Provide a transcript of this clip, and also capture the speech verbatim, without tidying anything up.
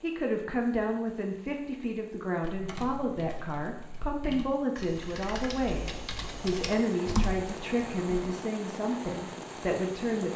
He could have come down within fifty feet of the ground and followed that car, pumping bullets into it all the way. His enemies tried to trick him into saying something that would turn the